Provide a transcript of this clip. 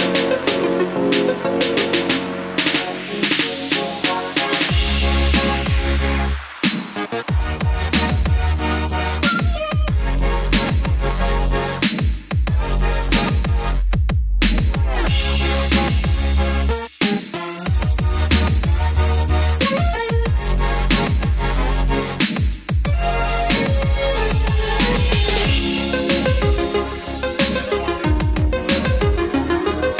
(no speech)